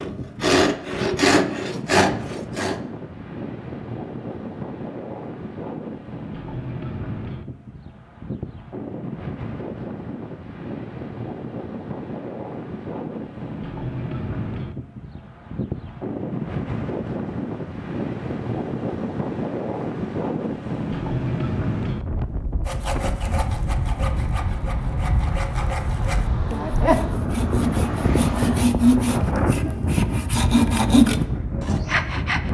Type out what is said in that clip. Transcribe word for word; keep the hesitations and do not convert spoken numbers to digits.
(no speech)